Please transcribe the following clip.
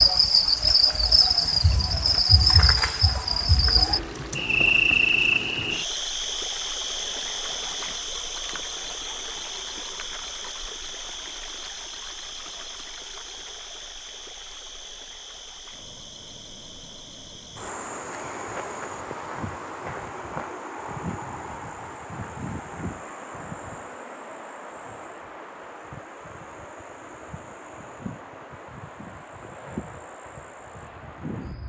(no speech)